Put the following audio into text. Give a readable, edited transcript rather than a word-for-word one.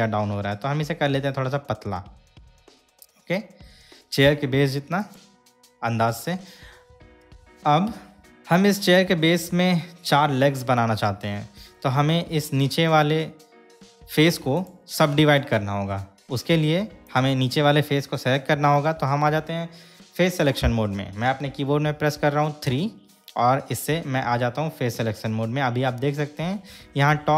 Down हो रहा है, तो हम इसे कर लेते हैं थोड़ा सा पतला। ओके, चेयर के बेस जितना अंदाज से। अब हम इस चेयर के बेस में 4 लेग्स बनाना चाहते हैं, तो हमें इस नीचे वाले फेस को सब डिवाइड करना होगा। उसके लिए हमें नीचे वाले फेस को सेलेक्ट करना होगा। तो हम आ जाते हैं फेस सिलेक्शन मोड में। मैं अपने कीबोर्ड में प्रेस कर रहा हूँ 3 और इससे मैं आ जाता हूँ फेस सिलेक्शन मोड में। अभी आप देख सकते हैं यहाँ टॉप